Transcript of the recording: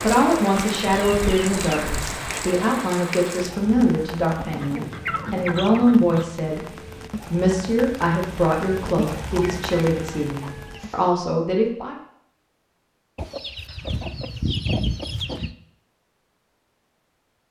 but all at once a shadow appeared in the darkness, the outline of which was familiar to D'Artagnan, and a well-known voice said, "Monsieur, I have brought your cloak. It is chilly this evening. Also, that if I..."